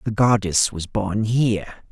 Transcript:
The goddess was born here.